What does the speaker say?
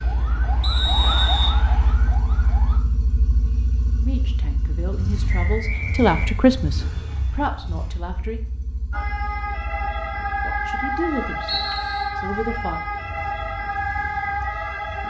Reached Tankerville in his travels till after Christmas. Perhaps not till after he... What should he do with himself? It's over the fire.